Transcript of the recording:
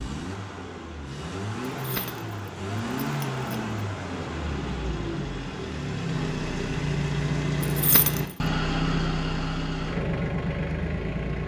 (no speech)